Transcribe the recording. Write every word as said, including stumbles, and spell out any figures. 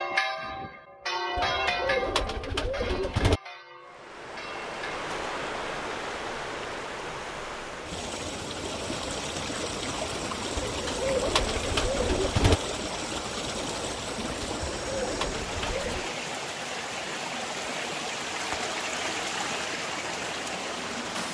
(no speech)